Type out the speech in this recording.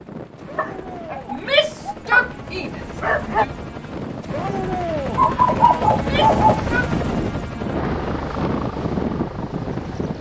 Mr. Penis.